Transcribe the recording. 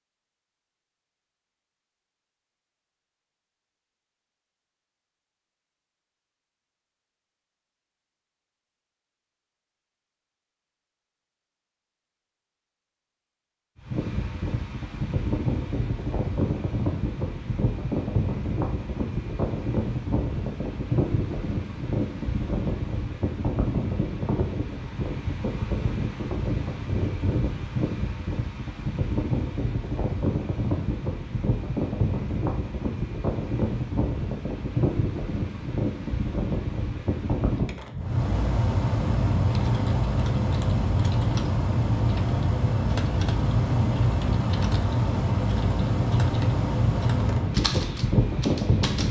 (no speech)